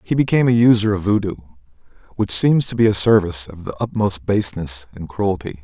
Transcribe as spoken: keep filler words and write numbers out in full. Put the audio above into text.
He became a user of voodoo, which seems to be a service of the utmost baseness and cruelty.